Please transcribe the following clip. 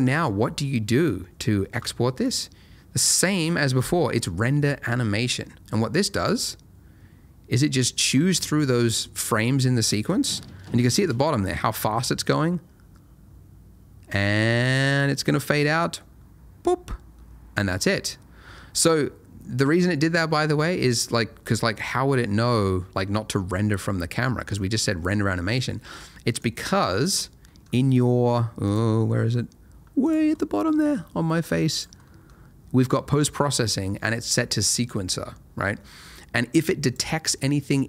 Now, what do you do to export this? The same as before, it's render animation. And what this does is it just chews through those frames in the sequence. And you can see at the bottom there how fast it's going. And it's going to fade out. Boop. And that's it. So the reason it did that, by the way, is because how would it know not to render from the camera? Because we just said render animation. It's because in your, where is it? Way at the bottom there on my face. We've got post-processing and it's set to sequencer, right? And if it detects anything